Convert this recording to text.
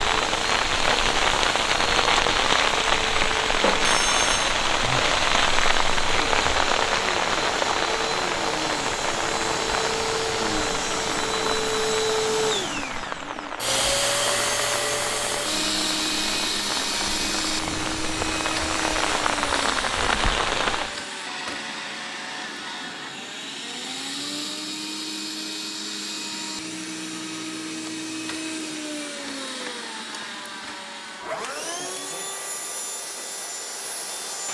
(no speech)